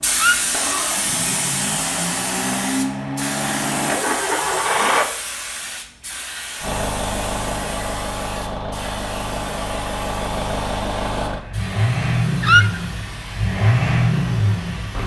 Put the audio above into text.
(no speech)